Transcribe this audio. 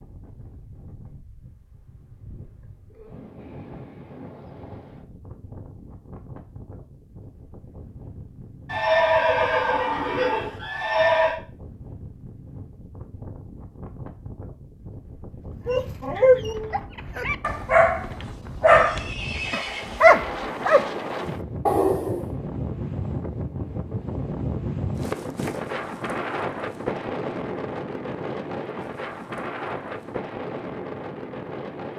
(no speech)